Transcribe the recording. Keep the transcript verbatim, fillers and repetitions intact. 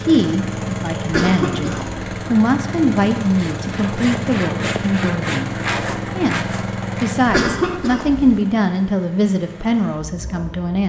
see if I can manage it, who must invite me to complete the work in building. And, besides, nothing can be done until the visit of Penrose has come to an end.